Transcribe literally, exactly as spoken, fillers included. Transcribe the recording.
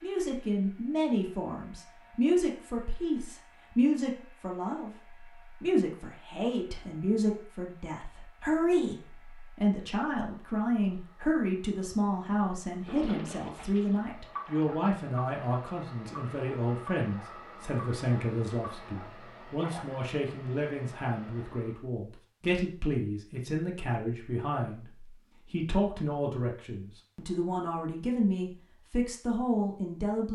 Music in many forms. Music for peace, music for love, music for hate, and music for death. Hurry! And the child, crying, hurried to the small house and hid himself through the night. Your wife and I are cousins and very old friends, said Vasenka Lazlovsky, once more shaking Levin's hand with great warmth. Get it, please. It's in the carriage behind. He talked in all directions. To the one already given me, fixed the whole indelibly